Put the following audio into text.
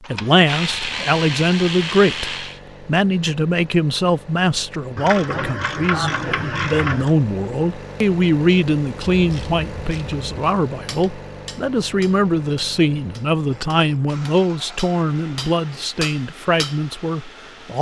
At last, Alexander the Great managed to make himself master of all the countries of the then known world. We read in the clean white pages of our Bible. Let us remember this scene and of the time when those torn and blood-stained fragments were